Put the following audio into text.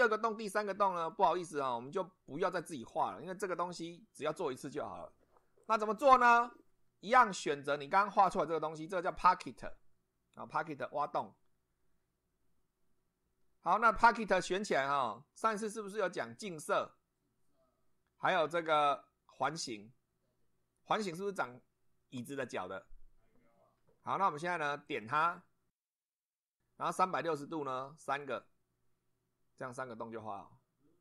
二个洞、第三个洞呢，不好意思啊，我们就不要再自己画了，因为这个东西只要做一次就好了。那怎么做呢？一样选择你刚刚画出来这个东西，这个叫 pocket 啊 ，pocket 挖洞。好，那 pocket 选起来哈，上一次是不是有讲近色，还有这个环形？环形是不是长椅子的脚的？好，那我们现在呢点它，然后360度呢3个，这样3个洞就画好。